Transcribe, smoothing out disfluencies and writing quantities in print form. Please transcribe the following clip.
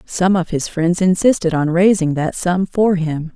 Some of his friends insisted on raising that sum for him.